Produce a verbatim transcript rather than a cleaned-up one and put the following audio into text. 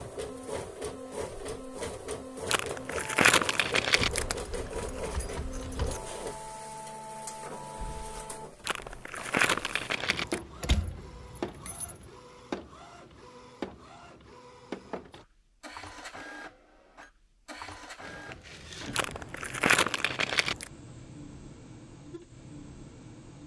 (no speech)